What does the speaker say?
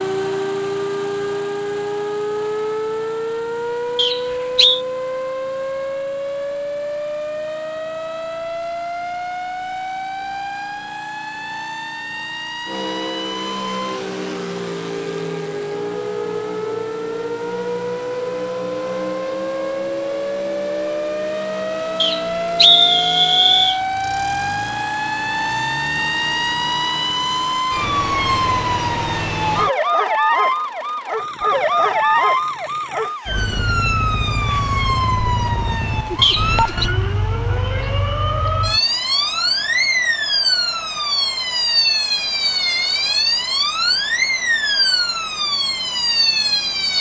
(no speech)